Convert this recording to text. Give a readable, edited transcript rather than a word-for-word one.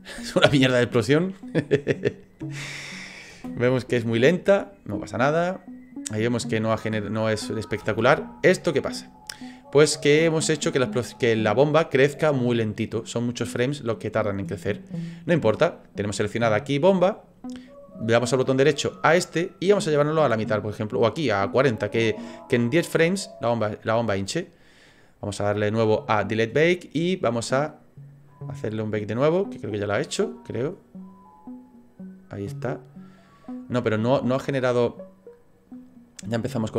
Es una mierda de explosión. Vemos que es muy lenta, no pasa nada. Ahí vemos que no es espectacular. ¿Esto qué pasa? Pues que hemos hecho que la bomba crezca muy lentito. Son muchos frames lo que tardan en crecer. No importa, tenemos seleccionada aquí bomba. Le damos al botón derecho a este y vamos a llevárnoslo a la mitad, por ejemplo. O aquí a 40, que en 10 frames la bomba hinche. Vamos a darle de nuevo a Delete Bake y vamos a hacerle un bake de nuevo, que creo que ya lo ha hecho, creo. Ahí está. No, pero no ha generado... Ya empezamos con